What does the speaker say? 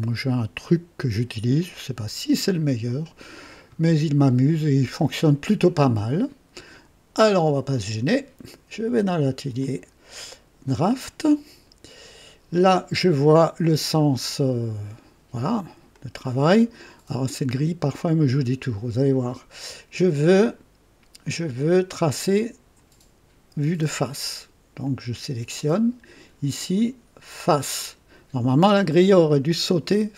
J'ai un truc que j'utilise, je ne sais pas si c'est le meilleur, mais il m'amuse et il fonctionne plutôt pas mal. Alors on ne va pas se gêner, je vais dans l'atelier draft. Là je vois le sens, voilà, de travail. Alors cette grille parfois elle me joue des tours, vous allez voir. Je veux tracer vue de face. Donc je sélectionne ici face. Normalement la grille aurait dû sauter